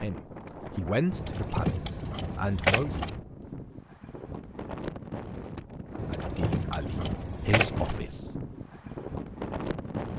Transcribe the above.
He went to the palace and wrote ad-Din Ali his office.